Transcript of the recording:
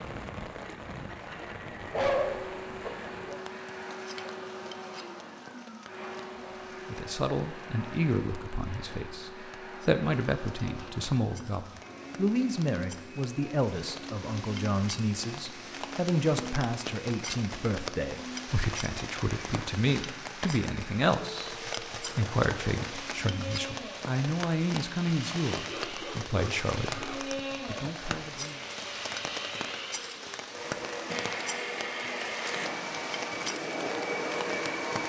With a subtle and eager look upon his face that might have appertained to some old goblin. Louise Merrick was the eldest of Uncle John's nieces, having just passed her 18th birthday. What advantage would it be to me to be anything else? Inquired Fagin, shrugging his shoulders. I know I ain't as cunning as you are, replied Charlotte. But don't pull the blame.